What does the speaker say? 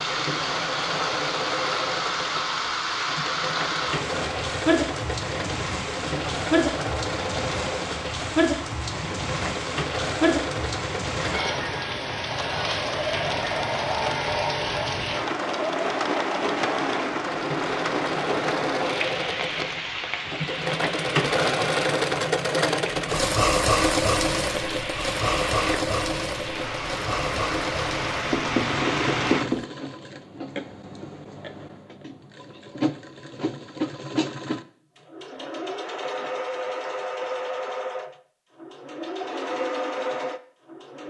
(no speech)